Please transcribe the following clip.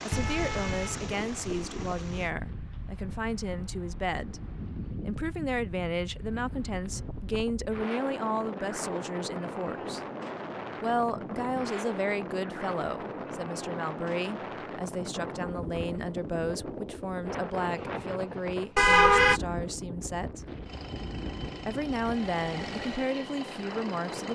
A severe illness again seized Laudonnière and confined him to his bed. Improving their advantage, the malcontents gained over nearly all the best soldiers in the forts. "Well, Giles is a very good fellow," said Mr. Malbury, as they struck down the lane under boughs which formed a black filigree in which the stars seemed set. Every now and then, the comparatively few remarks of the